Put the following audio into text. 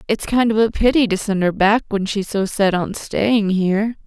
It's kind of a pity to send her back when she's so set on staying here.